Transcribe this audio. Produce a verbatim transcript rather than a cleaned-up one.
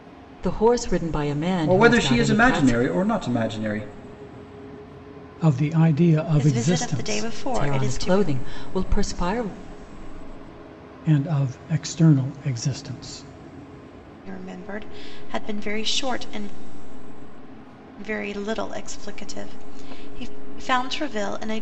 The horse ridden by a man. Or whether she is imaginary or not imaginary. Of the idea of His existence. Visit of the day before, it is clothing will perspire. And of external existence. He remembered had been very short and very little explicative. He found Treville in a